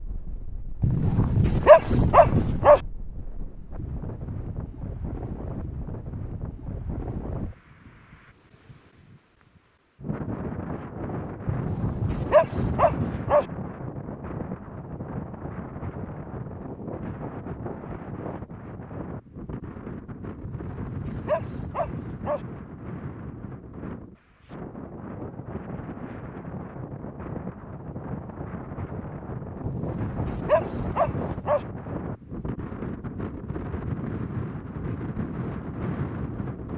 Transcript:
(no speech)